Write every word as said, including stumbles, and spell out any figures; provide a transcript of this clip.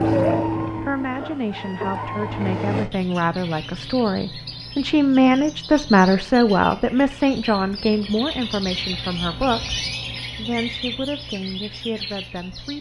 Her imagination helped her to make everything rather like a story, and she managed this matter so well that Miss Saint John gained more information from her books than she would have gained if she had read them three